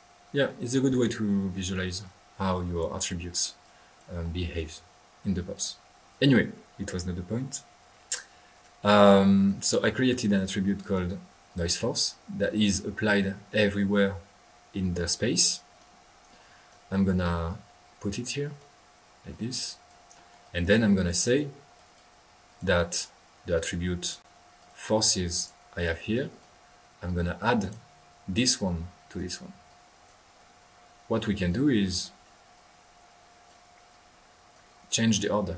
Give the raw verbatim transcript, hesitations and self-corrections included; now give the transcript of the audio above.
Yeah, it's a good way to visualize how your attributes um, behave in the pods. Anyway, it was not the point. Um, so I created an attribute called noise force that is applied everywhere in the space. I'm gonna put it here like this, and then I'm gonna say that the attribute forces I have here, I'm gonna add this one to this one. What we can do is change the order.